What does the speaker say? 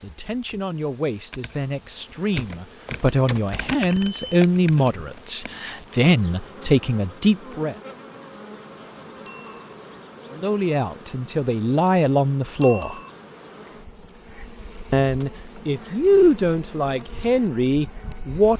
The tension on your waist is then extreme, but on your hands only moderate. Then, taking a deep breath, slowly out until they lie along the floor. And if you don't like Henry, what